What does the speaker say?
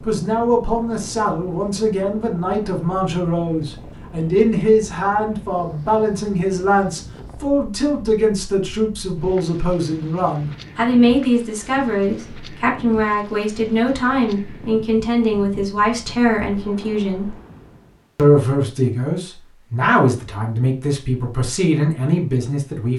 'Twas now upon the saddle once again the Knight of Mancha rose, and in his hand, for balancing his lance, full tilt against the troops of bulls opposing run. Having made these discoveries, Captain Wragg wasted no time in contending with his wife's terror and confusion. First he goes, "Now is the time to make this people proceed in any business that we